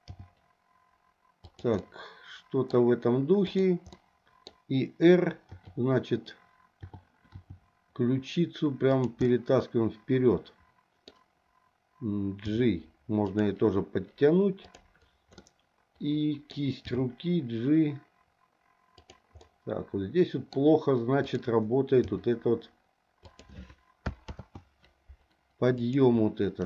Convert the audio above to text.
Так, что-то в этом духе. И R, значит, ключицу прям перетаскиваем вперед. G можно и тоже подтянуть. И кисть руки G. Так, вот здесь вот плохо, значит, работает вот это вот подъем вот это.